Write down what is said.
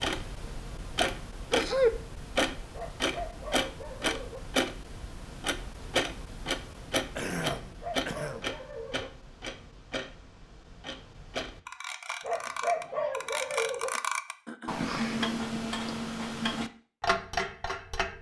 (no speech)